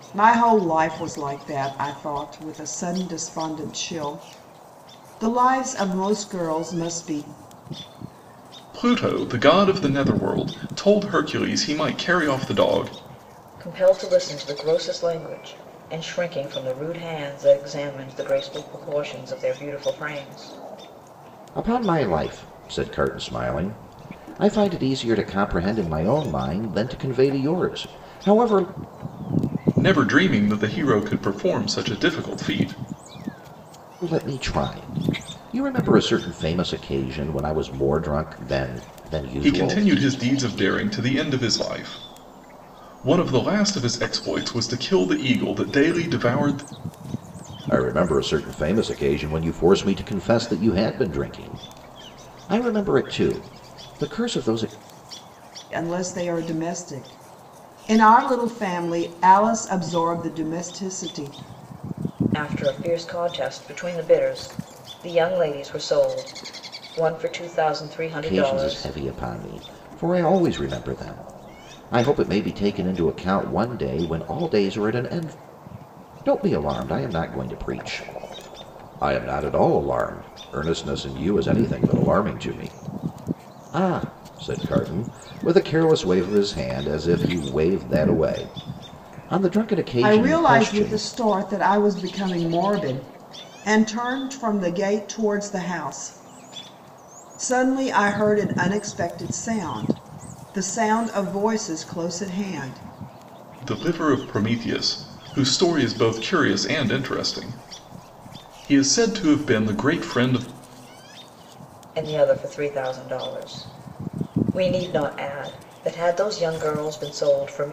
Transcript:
My whole life was like that, I thought, with a sudden despondent chill. The lives of most girls must be. Pluto, the god of the netherworld, told Hercules he might carry off the dog. Compelled to listen to the grossest language, and shrinking from the rude hands that examined the graceful proportions of their beautiful frames. Upon my life, said Carton, smiling, I find it easier to comprehend in my own mind than to convey to yours. However, never dreaming that the hero could perform such a difficult feat. Let me try. You remember a certain famous occasion when I was more drunk than usual? He continued his deeds of daring to the end of his life. One of the last of his exploits was to kill the eagle that daily devoured. I remember a certain famous occasion when you forced me to confess that you had been drinking. I remember it too. The curse of those... Unless they are domestic. In our little family, Alice absorbed the domesticity. After a fierce contest between the bidders, the young ladies were sold, one for $2,300. Occasions is heavy upon me, for I always remember them. I hope it may be taken into account one day when all days are at an end. Don't be alarmed, I am not going to preach. I am not at all alarmed. Earnestness in you is anything but alarming to me. Ah, said Carton, with a careless wave of his hand as if he waved that away. On the drunken occasion I realized with the start that I was becoming morbid, and turned from the gate towards the house. Suddenly I heard an unexpected sound, the sound of voices close at hand. The liver of Prometheus, whose story is both curious and interesting. He is said to have been the great friend of... And the other for $3,000. We need not add that had those young girls been sold for